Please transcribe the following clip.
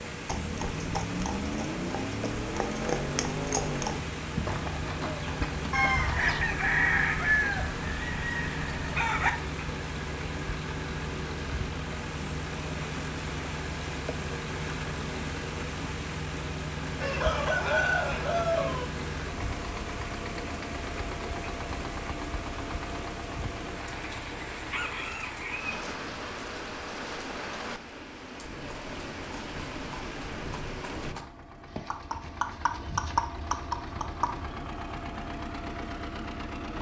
(no speech)